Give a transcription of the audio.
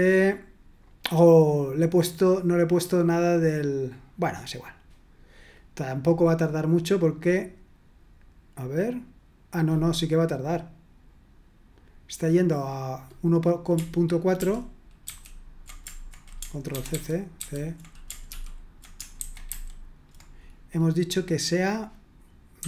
no le he puesto nada del... Bueno, es igual. Tampoco va a tardar mucho porque... A ver... Ah, no, sí que va a tardar. Está yendo a 1.4. Control C. Hemos dicho que sea